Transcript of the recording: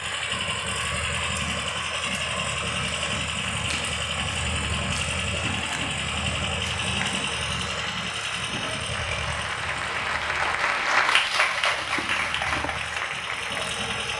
(no speech)